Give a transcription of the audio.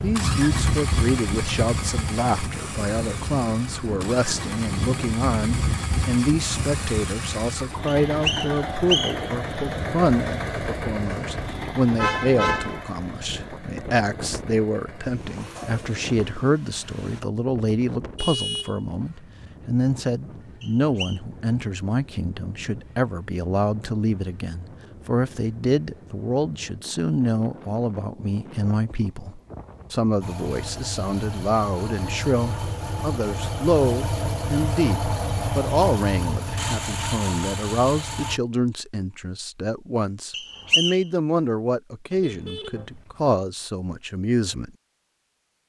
These youths were greeted with shouts of laughter by other clowns who were resting and looking on, and these spectators also cried out their approval or poked fun at the performers when they failed to accomplish the acts they were attempting. After she had heard the story, the little lady looked puzzled for a moment, and then said, "No one who enters my kingdom should ever be allowed to leave it again, for if they did, the world should soon know all about me and my people." Some of the voices sounded loud and shrill, others low and deep, but all rang with a happy tone that aroused the children's interest at once and made them wonder what occasion could cause so much amusement.